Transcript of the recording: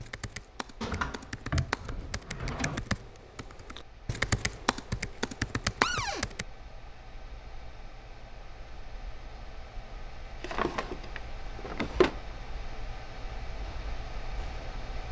(no speech)